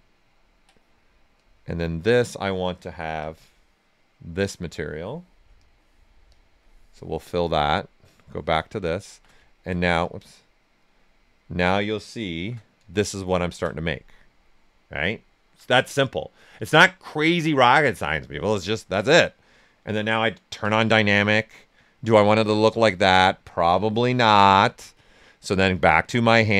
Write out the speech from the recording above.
And then this, I want to have this material. So we'll fill that, go back to this. And now, whoops, now you'll see this is what I'm starting to make, right? It's that simple. It's not crazy rocket science, people. It's just, that's it. And then now I turn on dynamic. Do I want it to look like that? Probably not. So then back to my hand.